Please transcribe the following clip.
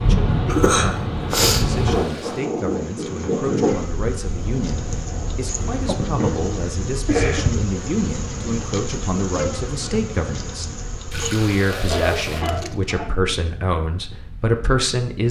Decision of state governments to encroach upon the rights of the Union is quite as probable as a disposition in the Union to encroach upon the rights of the state governments. Peculiar possession, which a person owns, but a person is